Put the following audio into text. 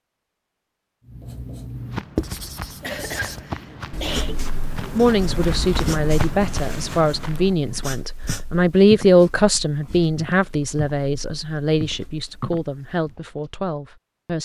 Mornings would have suited my lady better as far as convenience went, and I believe the old custom had been to have these levées, as her ladyship used to call them, held before 12.